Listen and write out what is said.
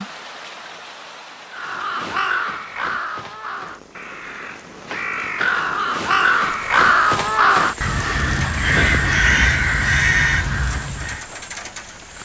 (no speech)